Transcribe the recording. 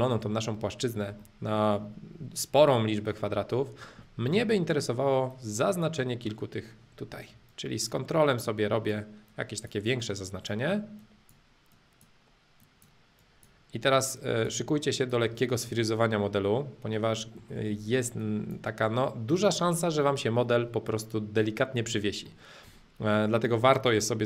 tą naszą płaszczyznę na sporą liczbę kwadratów, mnie by interesowało zaznaczenie kilku tych tutaj. Czyli z kontrolem sobie robię jakieś takie większe zaznaczenie. I teraz szykujcie się do lekkiego sfrizowania modelu, ponieważ jest taka duża szansa, że Wam się model po prostu delikatnie przywiesi. Dlatego warto jest sobie